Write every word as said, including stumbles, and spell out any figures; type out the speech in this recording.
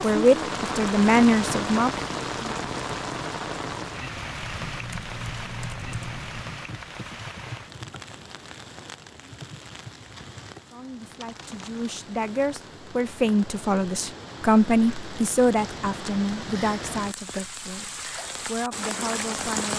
wherewith, after the manners of Mop, strong dislike to Jewish daggers, were fain to follow the company. He saw that afternoon the dark side of the world, whereof the horrible panorama